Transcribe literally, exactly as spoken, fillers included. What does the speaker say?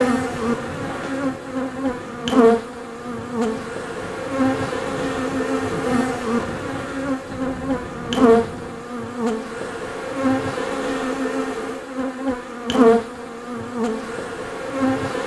(no speech)